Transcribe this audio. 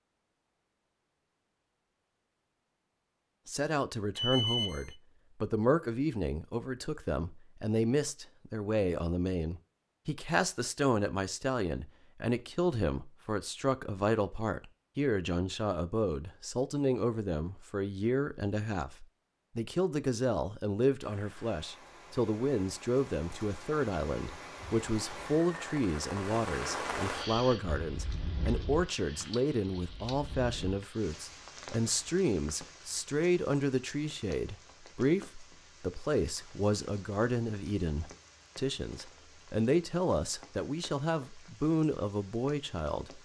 set out to return homeward, but the murk of evening overtook them, and they missed their way on the main. He cast the stone at my stallion, and it killed him, for it struck a vital part. Here Janshah abode, sultaning over them for 1.5 years. They killed the gazelle and lived on her flesh, till the winds drove them to a third island, which was full of trees and waters, and flower gardens, and orchards laden with all fashion of fruits, and streams strayed under the tree shade. Brief, the place was a Garden of Eden. And they tell us that we shall have boon of a boy child,